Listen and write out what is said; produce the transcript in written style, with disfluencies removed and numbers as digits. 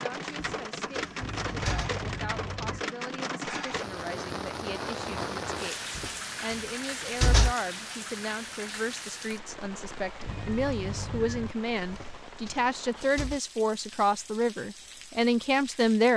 Danjus had escaped from Citadel without the possibility of a suspicion arising that he had issued from its gates, and in his Arab garb he could now traverse the streets unsuspected. Emilius, who was in command, detached a third of his force across the river, and encamped them there